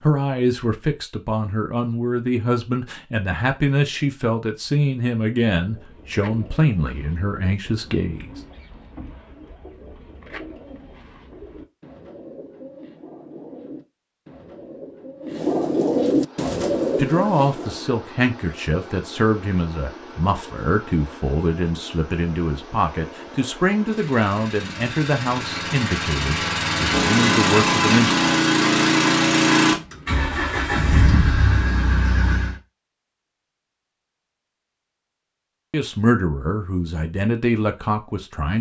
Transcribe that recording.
Her eyes were fixed upon her unworthy husband, and the happiness she felt at seeing him again shone plainly in her anxious gaze. To draw off the silk handkerchief that served him as a muffler, to fold it and slip it into his pocket, to spring to the ground and enter the house indicated, was only the work of an instant. The murderer, whose identity Lecoq was trying